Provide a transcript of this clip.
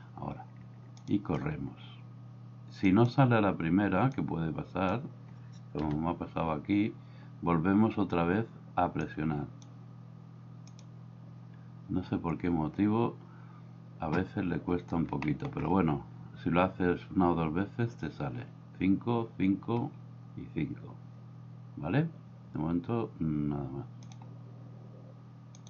Ahora, y corremos. Si no sale a la primera, que puede pasar, como me ha pasado aquí, volvemos otra vez a presionar. No sé por qué motivo, a veces le cuesta un poquito, pero bueno, si lo haces 1 o 2 veces te sale 5, 5 y 5, ¿vale? De momento nada más.